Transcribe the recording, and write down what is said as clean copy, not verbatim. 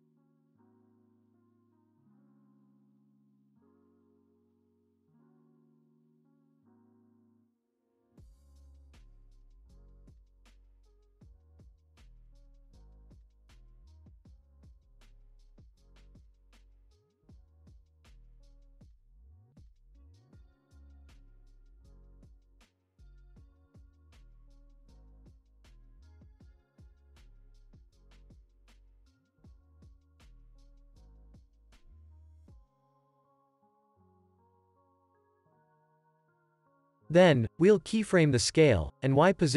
Then, we'll keyframe the scale, and Y position